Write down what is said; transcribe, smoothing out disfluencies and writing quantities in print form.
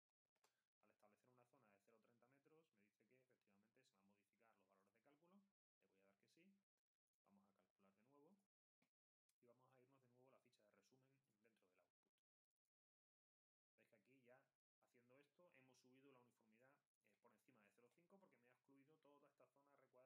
Al establecer una zona de 0,30 metros me dice que efectivamente se van a modificar los valores de cálculo. Le voy a dar que sí. Vamos a calcular de nuevo y vamos a irnos de nuevo a la ficha de resumen dentro del output. Veis que aquí ya haciendo esto hemos subido la uniformidad por encima de 0,5 porque me ha excluido toda esta zona R²